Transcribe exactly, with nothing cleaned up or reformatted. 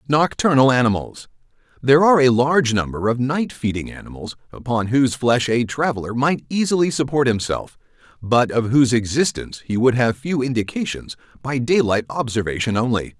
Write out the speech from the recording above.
Nocturnal animals. There are a large number of night-feeding animals upon whose flesh a traveler might easily support himself, but of whose existence he would have few indications by daylight observation only.